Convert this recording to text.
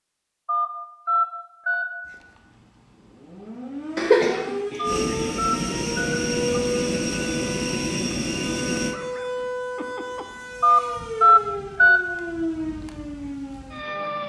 (no speech)